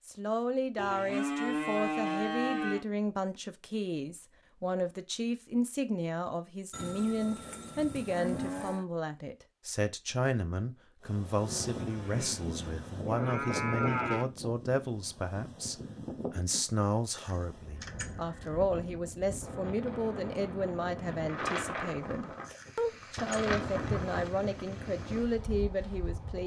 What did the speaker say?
Slowly Darius drew forth a heavy, glittering bunch of keys, one of the chief insignia of his dominion, and began to fumble at it. Said Chinaman convulsively wrestles with one of his many gods or devils, perhaps, and snarls horribly. After all, he was less formidable than Edwin might have anticipated. Charlie affected an ironic incredulity, but he was pleased.